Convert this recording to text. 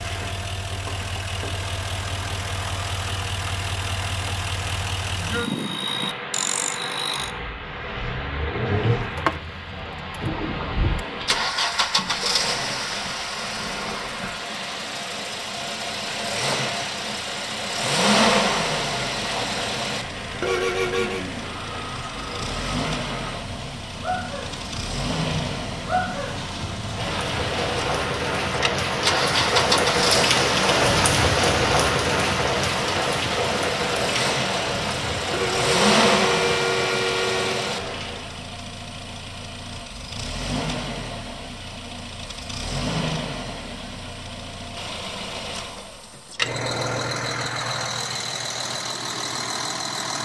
(no speech)